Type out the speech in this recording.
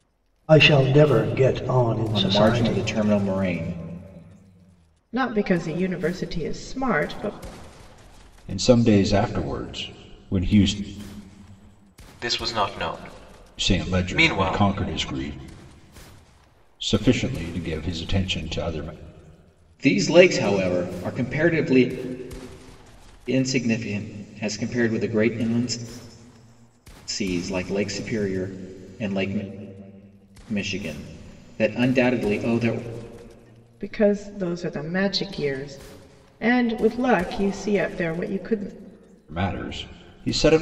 I shall never get on in society. On the margin of the terminal moraine. Not because the university is smart, but... And some days afterwards, when Houston... This was not known. St. Ledger had conquered his greed sufficiently to give his attention to other men. These lakes, however, are comparatively insignificant as compared with the great inland seas like Lake Superior and Lake Michigan that undoubtedly owe their... Because those are the magic years. And with luck, you see up there what you couldn't... Matters. He set up